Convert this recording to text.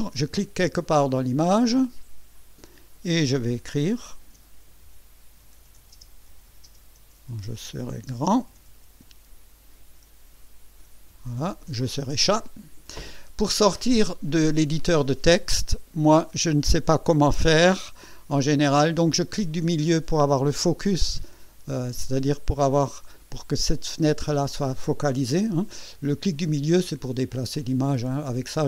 Je clique quelque part dans l'image et je vais écrire. Je serai grand. Voilà, je serai chat. Pour sortir de l'éditeur de texte, moi je ne sais pas comment faire en général, donc je clique du milieu pour avoir le focus, c'est-à-dire pour que cette fenêtre là soit focalisée. Le clic du milieu c'est pour déplacer l'image, avec ça